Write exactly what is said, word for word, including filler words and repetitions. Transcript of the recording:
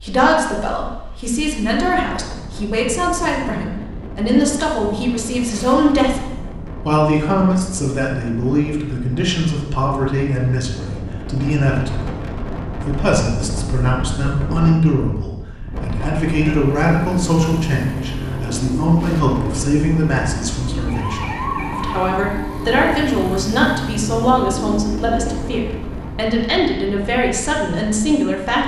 He dogs the fellow. He sees him enter a house. He waits outside for him, and in the scuffle he receives his own death. While the economists of that day believed the conditions of poverty and misery to be inevitable, the pessimists pronounced them unendurable and advocated a radical social change as the only hope of saving the masses from starvation. However, the dark vigil was not to be so long as Holmes had led us to fear, and it ended in a very sudden and singular fashion.